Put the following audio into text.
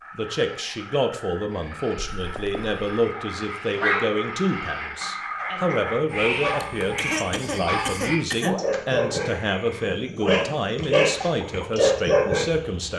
The checks she got for them, unfortunately, never looked as if they were going to Paris. However, Rhoda appeared to find life amusing and to have a fairly good time in spite of her straitened circumstances.